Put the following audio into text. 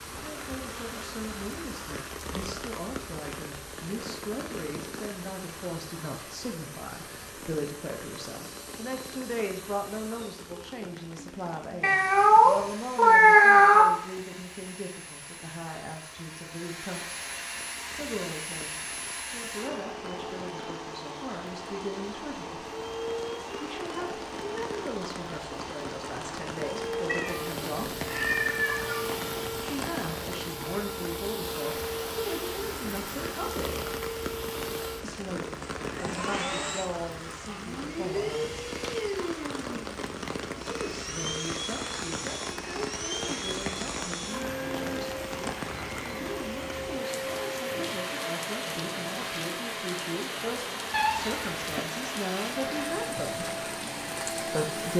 Mr. Arkwright and Miss Gregory said neither course did not signify, Billy declared to herself. The next 2 days brought no noticeable change in the supply of air. While the morning of the it became difficult at the high altitudes of the rooftop. February came. The weather, which Billy was working so hard, was beginning to turn. We should have fabulous rehearsals during those last 10 days before the big comes off. She laughed as she mournfully told herself, nothing of it. This morning, as the night was dull and the sea was full of it. Circumstances now that we have them. But